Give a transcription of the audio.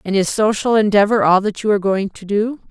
And is social endeavor all that you are going to do?